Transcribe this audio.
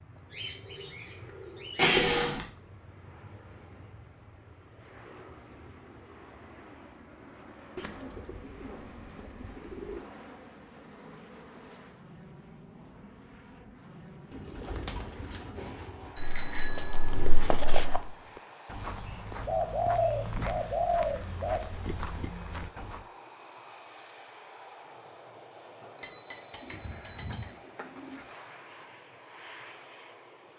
(no speech)